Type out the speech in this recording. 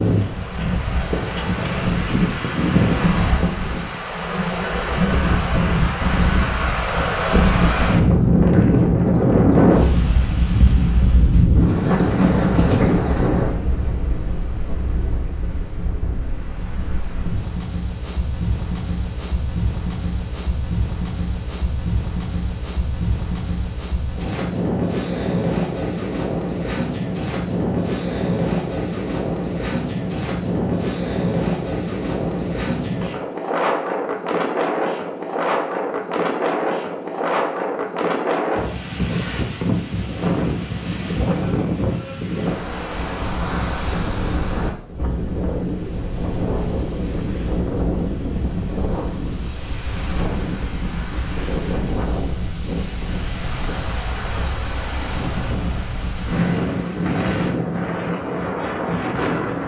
(no speech)